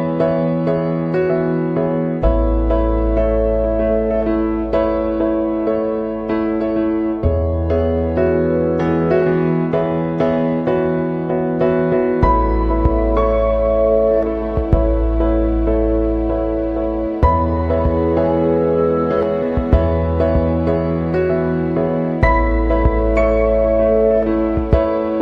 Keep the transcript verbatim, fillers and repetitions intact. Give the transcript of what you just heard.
(no speech)